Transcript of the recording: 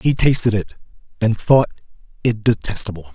He tasted it and thought it detestable.